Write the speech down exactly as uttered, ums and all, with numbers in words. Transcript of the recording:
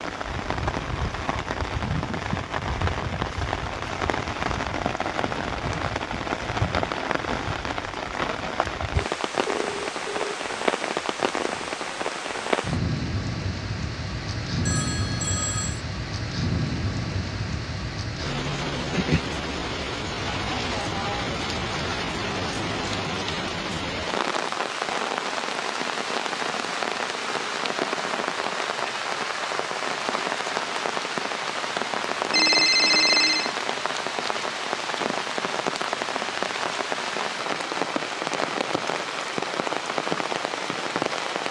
(no speech)